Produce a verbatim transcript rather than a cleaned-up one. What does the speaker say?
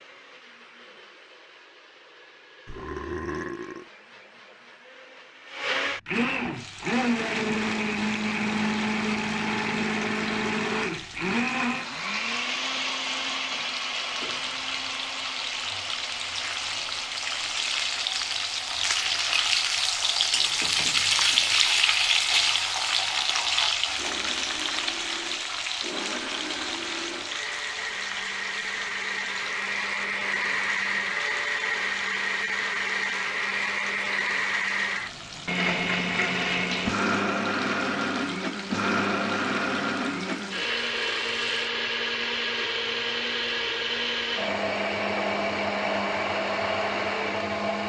(no speech)